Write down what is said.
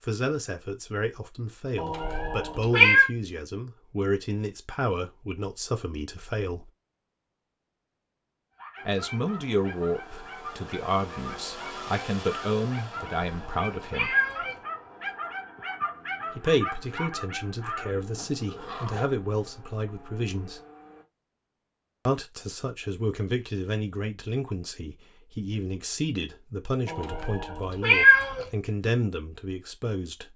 for zealous efforts very often fail, but bold enthusiasm, were it in its power, would not suffer me to fail. As Muldir warp to the Ardens, I can but own that I am proud of him. He paid particular attention to the care of the city, and to have it well supplied with provisions. Granted to such as were convicted of any great delinquency, he even exceeded the punishment appointed by law, and condemned them to be exposed